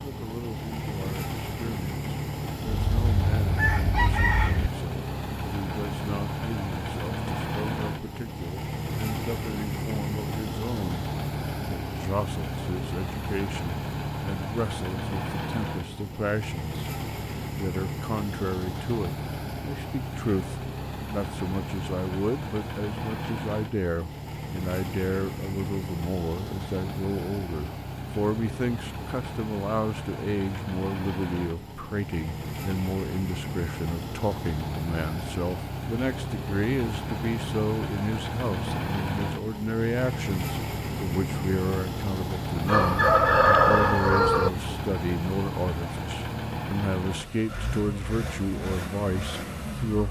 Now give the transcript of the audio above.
Look a little into our experience. There's no man who does not in himself dispose of particular and definite form of his own, that jostles his education and wrestles with the tempest of passions that are contrary to it. I speak truth, not so much as I would, but as much as I dare, and I dare a little the more as I grow older. For methinks custom allows to age more liberty of prating and more indiscretion of talking to man's self. The next degree is to be so in his house and in his ordinary actions, for which we are accountable to none, for there is no study nor artifice, and have escaped towards virtue or vice through a